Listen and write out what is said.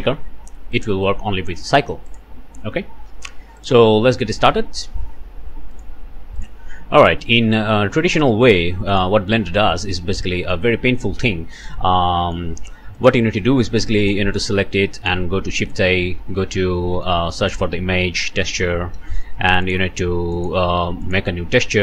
it will work only with cycle. Okay, so let's get started. Alright, in a traditional way, what Blender does is basically a very painful thing. What you need to do is basically you need to select it and go to Shift A, go to search for the image texture, and you need to make a new texture.